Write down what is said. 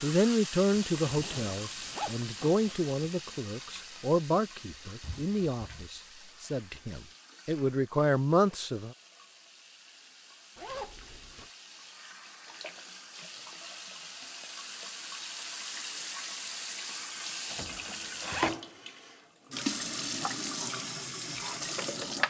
He then returned to the hotel, and going to one of the clerks or barkeeper in the office, said to him: "It would require months of